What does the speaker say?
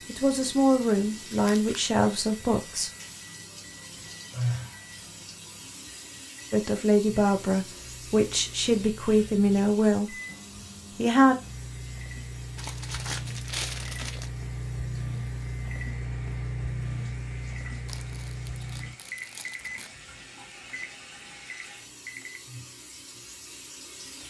It was a small room, lined with shelves of books. Bit of Lady Barbara, which she'd bequeathed him in her will. He had